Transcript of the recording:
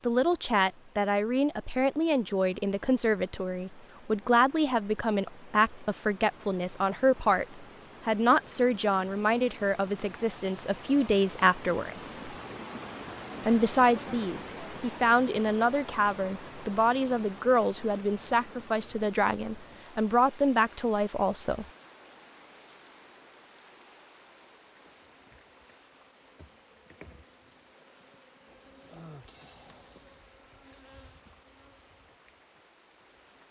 The little chat that Irene apparently enjoyed in the conservatory would gladly have become an act of forgetfulness on her part, had not Sir John reminded her of its existence a few days afterwards. And besides these, he found in another cavern the bodies of the girls who had been sacrificed to the dragon, and brought them back to life also.